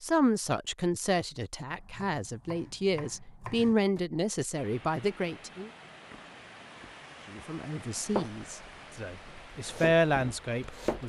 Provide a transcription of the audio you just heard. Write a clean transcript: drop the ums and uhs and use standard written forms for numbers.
Some such concerted attack has, of late years, been rendered necessary by the great from overseas. So, this fair landscape was